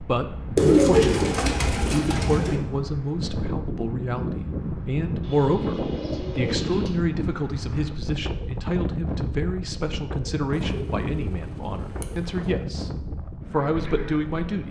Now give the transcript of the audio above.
But, unfortunately, Rupert Courtney was a most palpable reality, and, moreover, the extraordinary difficulties of his position entitled him to very special consideration by any man of honor. Answer yes, for I was but doing my duty.